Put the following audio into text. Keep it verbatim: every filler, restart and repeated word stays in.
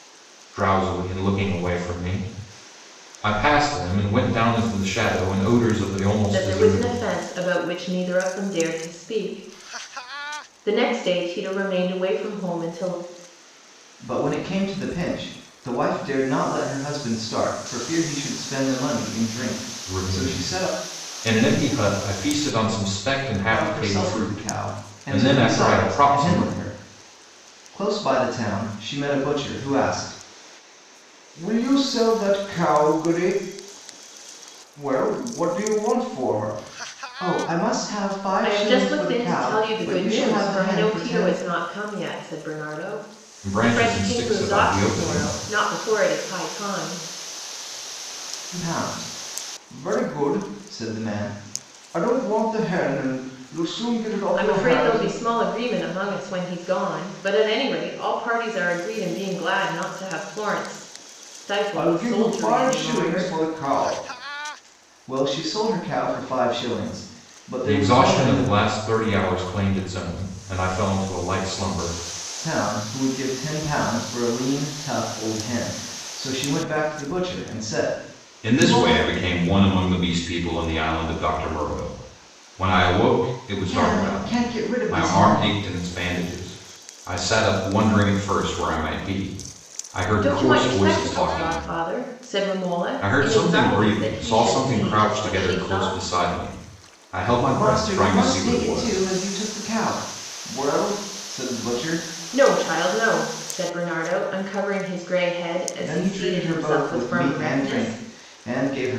drowsily and looking away from me. I passed them and went down into the shadow and odors of the almost deserted. But there was an offense about which neither of them dared to speak. The next day, Tito remained away from home until... But when it came to the pinch, the wife dared not let her husband starve, for fear he should spend the money in drink. So she set up. In an empty hut, I feasted on some specked and half-decayed fruit. Cow, and, and then after I had propped him with her. Close by the town, she met a butcher who asked, "Will you sell that cow, Goody?" "Well, what do you want for her?" "Oh, I must have five I shillings for the cow, I just looked in to tell you the good news, for I know Tito has not come yet," said Bernardo. Branches and sticks about the opening. Not before it is high time. "Pound." "Very good," said the man. "I don't want the hen, and you'll soon get it off. I'm afraid there'll be small agreement among us when he's gone, but at any rate, all parties are agreed in being glad not to have Florence stifled I'll give you five shillings for the cow." Well, she sold her cow for five shillings, but the exhaustion of the last thirty hours claimed its own, and I fell into a light slumber. Town, who would give ten pounds for a lean, tough old hen, so she went back to the butcher and said, "In this way I became one among the beast people on the island of Doctor Murdo. When I awoke, it was dark out. Can't get rid of my arm ached in its bandages. I sat up, wondering at first where I might be. I heard the coarse voices talking. Father, said Romola. I heard something breathing, saw something crouched together close beside me. I held my breath, trying to see what it was. Too, as you took the cow." "Well," said the butcher. "No, child, no," said Bernardo, uncovering his grey head as he seated himself with firm gravity, and gave her